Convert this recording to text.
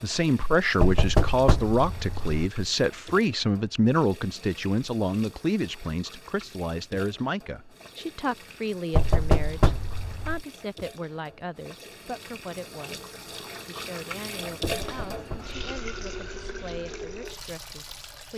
The same pressure which has caused the rock to cleave has set free some of its mineral constituents along the cleavage planes to crystallize there as mica. She talked freely of her marriage, not as if it were like others, but for what it was. She showed Annie over the house, and she ended with a display of the rich dresses